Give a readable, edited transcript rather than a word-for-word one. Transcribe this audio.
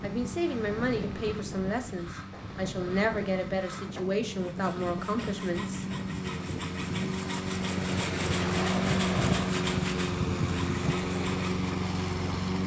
I've been saving my money to pay for some lessons. I shall never get a better situation without more accomplishments.